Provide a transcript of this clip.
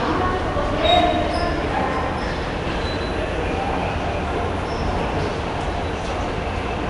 (no speech)